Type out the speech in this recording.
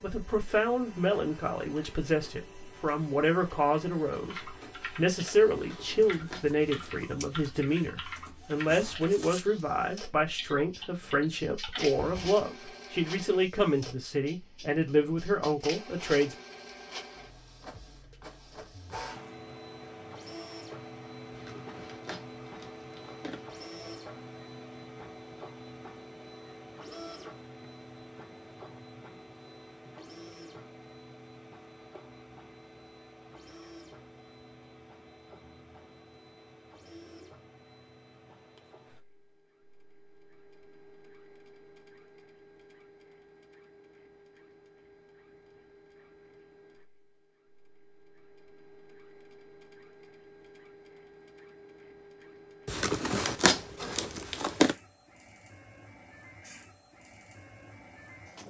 With a profound melancholy which possessed him, from whatever cause it arose, necessarily chilled the native freedom of his demeanor, unless when it was revived by strength of friendship or of love. She had recently come into the city, and had lived with her uncle, a tradesman.